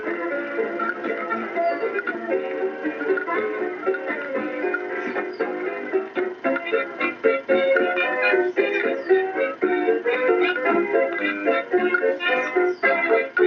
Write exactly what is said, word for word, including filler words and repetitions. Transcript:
(no speech)